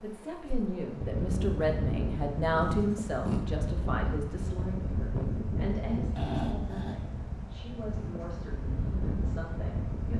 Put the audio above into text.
But Sepia knew that Mr. Redmayne had now to himself justified his dislike of her, and as he told her, she was more certain he meant something, if